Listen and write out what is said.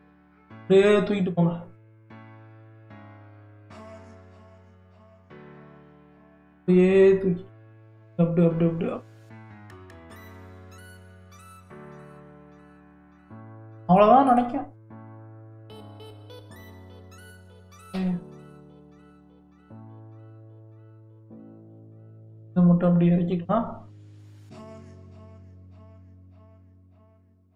தூக்கிட்டு போங்க. தூக்கி அப்படி அப்படி அப்படியா அவ்வளவுதான் நினைக்கிறேன். இதை மட்டும் அப்படி இறக்கிக்கலாம்.